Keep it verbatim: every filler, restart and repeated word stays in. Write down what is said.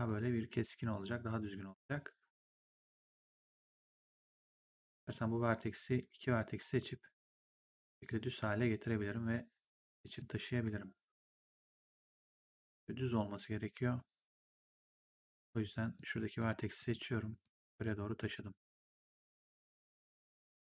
Daha böyle bir keskin olacak. Daha düzgün olacak. İstersen bu vertex'i, iki vertex'i seçip şekilde düz hale getirebilirim ve seçip taşıyabilirim. Düz olması gerekiyor. O yüzden şuradaki vertex'i seçiyorum. Buraya doğru taşıdım.